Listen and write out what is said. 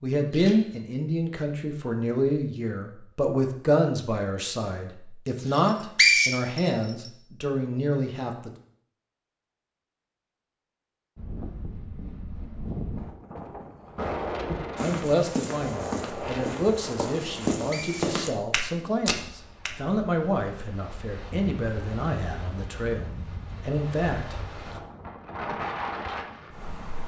We had been in Indian country for nearly a year, but with guns by our side, if not in our hands, during nearly half the time. I'm blessed to find her, and it looks as if she wanted to sell some clams. I found that my wife had not fared any better than I had on the trail, and in fact,